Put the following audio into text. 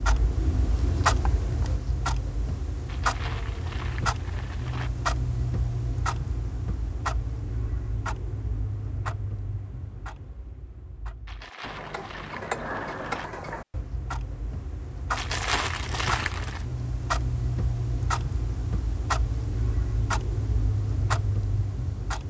(no speech)